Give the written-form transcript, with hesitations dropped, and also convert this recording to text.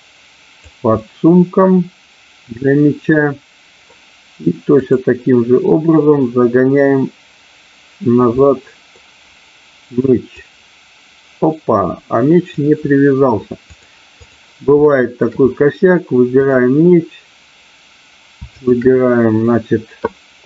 подсумком для мяча. И точно таким же образом загоняем назад мяч. Опа, а мяч не привязался. Бывает такой косяк. Выбираем мяч. Выбираем, значит,